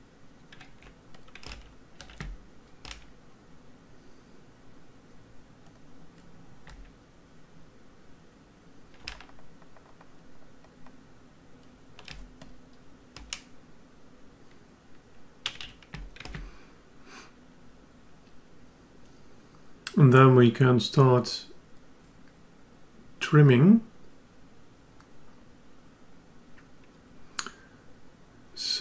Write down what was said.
And then we can start trimming.